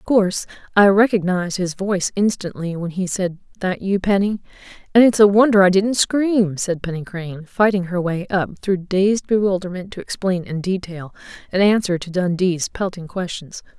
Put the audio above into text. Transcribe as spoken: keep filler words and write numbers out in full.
Of course, I recognized his voice instantly when he said, "That you, Penny?" "And it's a wonder I didn't scream," said Penny Crane, fighting her way up through dazed bewilderment to explain in detail, in answer to Dundee's pelting questions.